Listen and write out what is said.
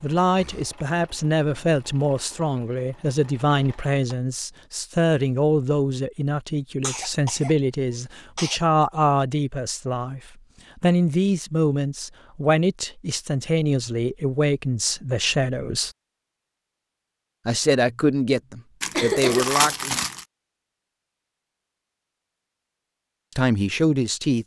The light is perhaps never felt more strongly as a divine presence, stirring all those inarticulate sensibilities which are our deepest life, than in these moments when it instantaneously awakens the shadows. I said I couldn't get them, that they were locked. Time he showed his teeth,